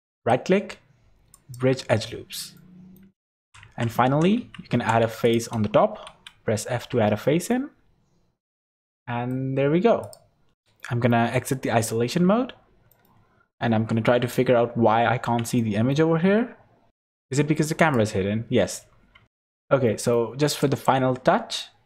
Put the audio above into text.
right click, bridge edge loops. And finally, you can add a face on the top. Press F to add a face in. And there we go. I'm gonna exit the isolation mode. And I'm gonna try to figure out why I can't see the image over here. Is it because the camera is hidden? Yes. Okay, so just for the final touch,